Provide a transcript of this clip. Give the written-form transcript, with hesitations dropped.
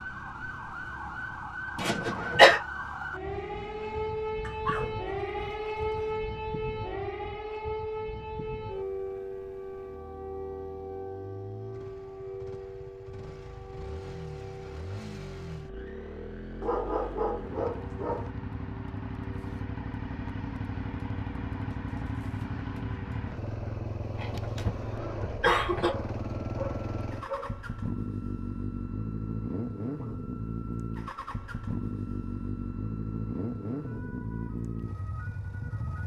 (no speech)